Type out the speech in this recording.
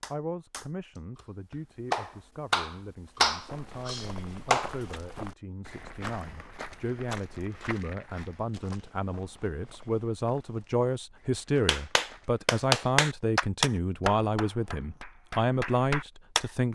I was commissioned for the duty of discovering Livingstone sometime in October 1869. Joviality, humour and abundant animal spirits were the result of a joyous hysteria, but as I find they continued while I was with him, I am obliged to think